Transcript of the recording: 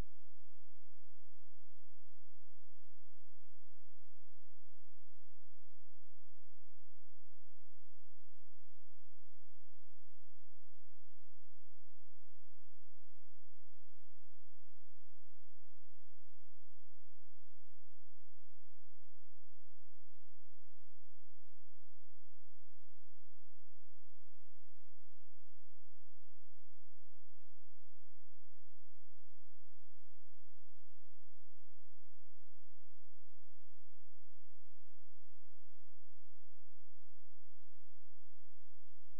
(no speech)